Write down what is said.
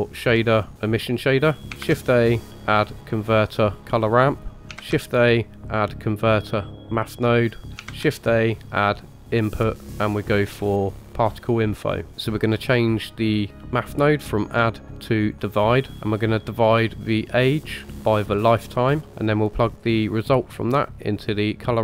shader, emission shader. Shift A, add converter color ramp. Shift A, add converter math node. Shift A, add input, and we go for particle info. So we're going to change the math node from add to divide, and we're going to divide the age by the lifetime, and then we'll plug the result from that into the color